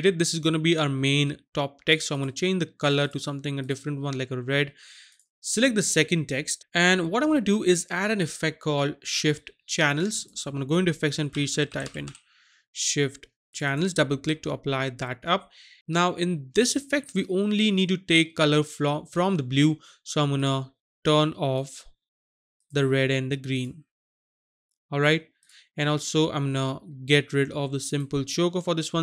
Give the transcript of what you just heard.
This is going to be our main top text. So I'm going to change the color to something a different one, like a red. Select the second text, and what I'm going to do is add an effect called Shift Channels. So I'm going to go into Effects and Preset, type in Shift Channels, double click to apply that up. Now in this effect, we only need to take color from the blue. So I'm going to turn off the red and the green. All right. And also I'm going to get rid of the simple choker for this one.